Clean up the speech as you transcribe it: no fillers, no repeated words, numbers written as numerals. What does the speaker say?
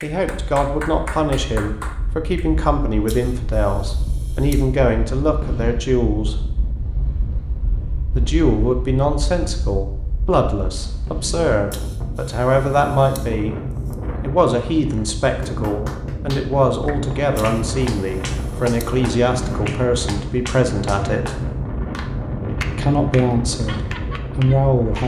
He hoped God would not punish him for keeping company with infidels and even going to look at their duels. The duel would be nonsensical, bloodless, absurd, but however that might be, it was a heathen spectacle, and it was altogether unseemly for an ecclesiastical person to be present at it. It cannot be answered, and Raoul